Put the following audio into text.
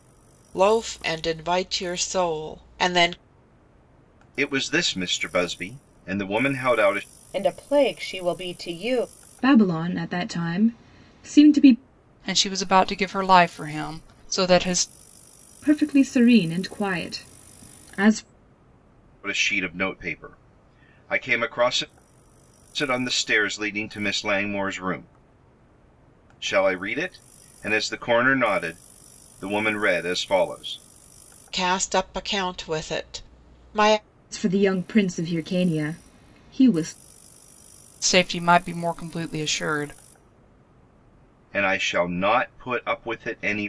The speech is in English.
Loaf and invite your soul, and then... It was this, Mr. Busby, and the woman held out a... And a plague she will be to you. Babylon, at that time, seemed to be... And she was about to give her life for him, so that his... Perfectly serene and quiet. As... A sheet of notepaper. I came across it on the stairs leading to Miss Langmore's room. Shall I read it? And as the coroner nodded, the woman read as follows. Cast up account with it. For the young prince of Hyrcania, he was... Safety might be more completely assured. And I shall not put up with it any